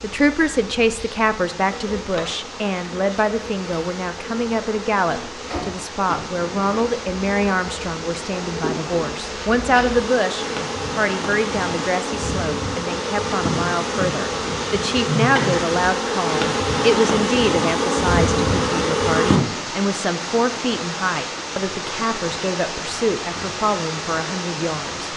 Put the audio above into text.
The troopers had chased the Kaffirs back to the bush and, led by the Fingo, were now coming up at a gallop to the spot where Ronald and Mary Armstrong were standing by the horse. Once out of the bush, the party hurried down the grassy slope and then kept on a mile further. The chief now gave a loud call. It was indeed of ample size to contain the party, and was some 4 feet in height, but that the Kaffirs gave up pursuit after following for 100 yards.